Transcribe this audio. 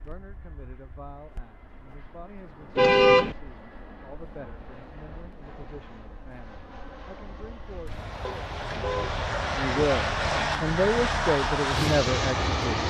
Bernard committed a vile act, and his body has been received all the better for his memory and the position of the family. I can bring forth... We will. And they will state that it was never executed.